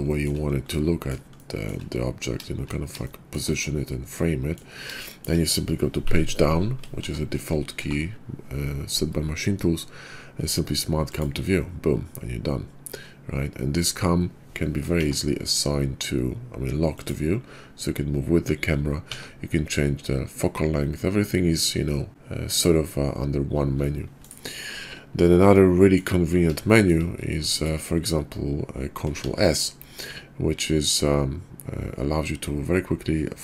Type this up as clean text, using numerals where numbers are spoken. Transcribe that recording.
the way you want it to look at the object, you know, kind of like position it and frame it. Then you simply go to page down, which is a default key set by Machine Tools, and simply Smart Cam to View. Boom, and you're done, right? And this cam can be very easily assigned to, lock to view, so you can move with the camera. You can change the focal length. Everything is, you know, sort of under one menu. Then another really convenient menu is, for example, Control S, which is allows you to very quickly